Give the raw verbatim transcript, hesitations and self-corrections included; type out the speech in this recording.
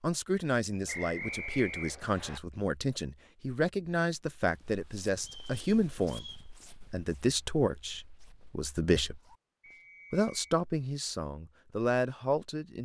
On scrutinizing this light, which appeared to his conscience with more attention, he recognized the fact that it possessed a human form, and that this torch was the bishop. Without stopping his song, the lad halted in